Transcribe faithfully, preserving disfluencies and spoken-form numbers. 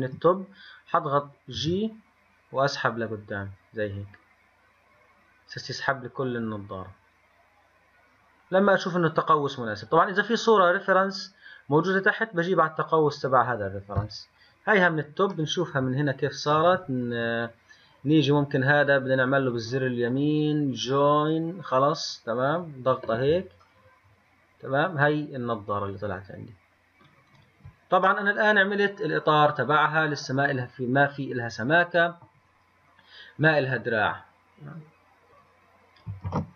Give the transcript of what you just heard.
من التوب هضغط جي واسحب لقدام زي هيك، بس يسحب لي كل النظارة لما اشوف انه التقوس مناسب. طبعا اذا في صورة ريفرنس موجودة تحت بجيب على التقوس تبع هذا الريفرنس. هايها من التوب بنشوفها من هنا كيف صارت. نيجي ممكن هذا بدنا نعمل له بالزر اليمين جوين، خلاص تمام، ضغطة هيك تمام. هاي النظارة اللي طلعت عندي. طبعا انا الان عملت الاطار تبعها، لسه ما إلها في ما في إلها سماكة، ما إلها دراع.